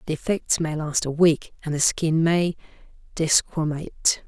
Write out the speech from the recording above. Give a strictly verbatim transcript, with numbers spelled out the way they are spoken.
The effects may last a week and the skin may desquamate.